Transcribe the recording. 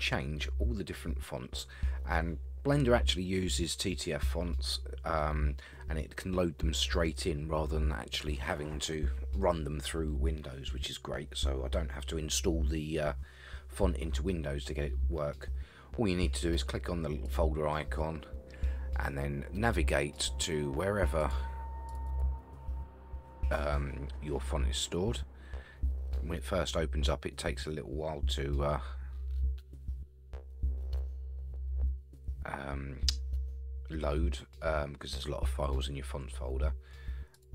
change all the different fonts, and Blender actually uses TTF fonts, and it can load them straight in rather than actually having to run them through Windows, which is great. So I don't have to install the font into Windows to get it to work. All you need to do is click on the little folder icon and then navigate to wherever your font is stored. When it first opens up, it takes a little while to load because there's a lot of files in your fonts folder.